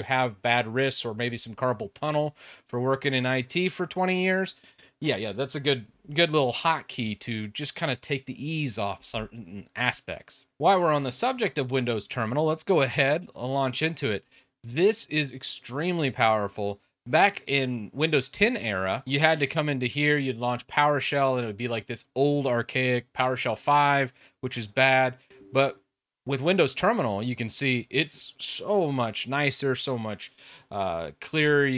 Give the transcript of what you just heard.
have bad wrists or maybe some carpal tunnel for working in IT for 20 years, yeah, that's a good little hotkey to just kind of take the ease off certain aspects. While we're on the subject of Windows Terminal, let's go ahead and launch into it. This is extremely powerful. Back in Windows 10 era, you had to come into here, you'd launch PowerShell, and it would be like this old archaic PowerShell 5, which is bad. But with Windows Terminal, you can see it's so much nicer, so much clearer.